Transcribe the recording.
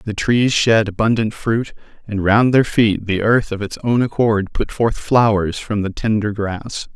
The trees shed abundant fruit, and round their feet the earth of its own accord put forth flowers from the tender grass.